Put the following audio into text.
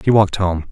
He walked home.